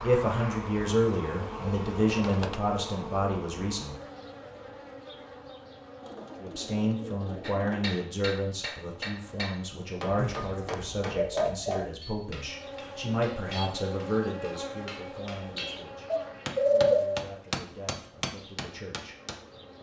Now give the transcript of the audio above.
if 100 years earlier, when the division in the Protestant body was recent, to abstain from requiring the observance of a few forms which a large part of her subjects considered as popish, she might perhaps have averted those fearful calamities which, 40 years after her death, afflicted the Church.